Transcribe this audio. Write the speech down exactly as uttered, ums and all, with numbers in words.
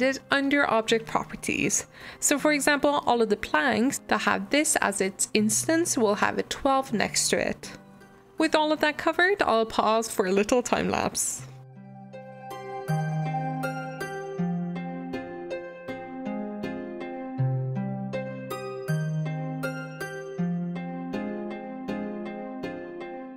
under object properties. So for example, all of the planks that have this as its instance will have a twelve next to it. With all of that covered, I'll pause for a little time lapse.